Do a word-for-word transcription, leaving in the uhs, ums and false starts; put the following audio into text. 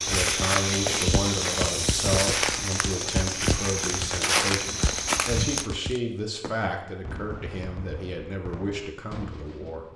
that Connie, the wonder about himself, went to attempt to probe these sensations, as he perceived this fact, it occurred to him that he had never wished to come to the war.